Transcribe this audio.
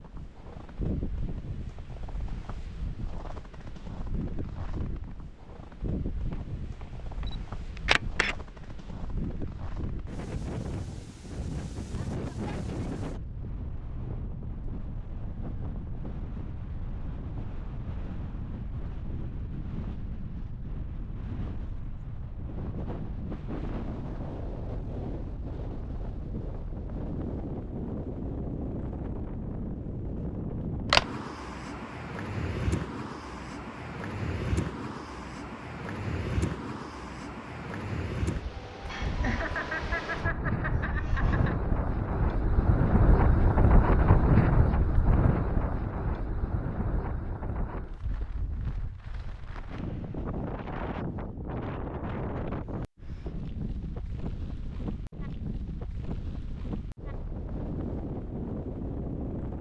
(no speech)